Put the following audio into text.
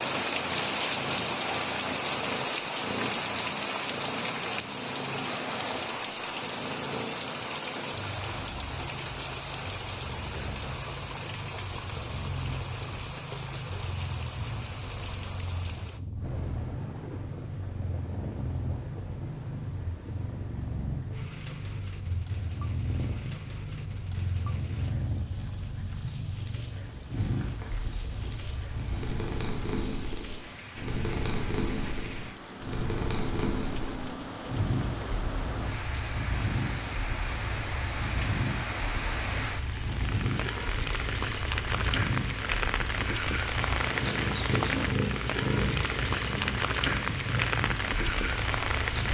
(no speech)